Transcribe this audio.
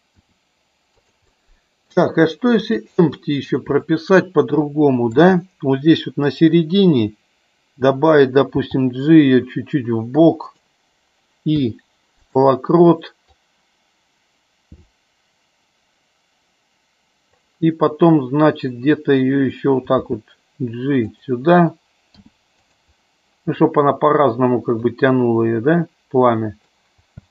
Так, а что если empty еще прописать по-другому, да? Вот здесь вот на середине добавить, допустим, G ее чуть-чуть в бок и полокрот. И потом, значит, где-то ее еще вот так вот G сюда. Ну, чтобы она по-разному как бы тянула ее, да, пламя.